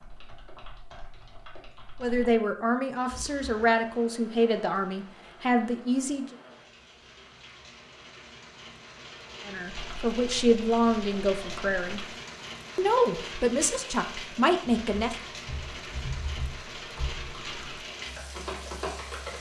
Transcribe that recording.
whether they were army officers or radicals who hated the army, had the easy for which she had longed in Gopher Prairie. No, but Mrs. Chuck might make a nest.